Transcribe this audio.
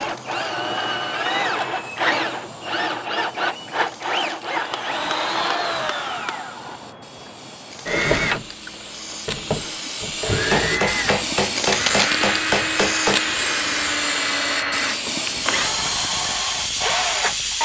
(no speech)